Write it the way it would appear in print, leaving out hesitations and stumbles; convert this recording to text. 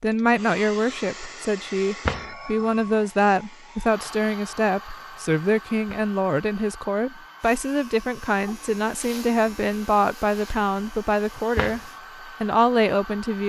Then might not your worship, said she, be one of those that, without stirring a step, serve their king and lord in his court? Spices of different kinds did not seem to have been bought by the pound but by the quarter, and all lay open to view.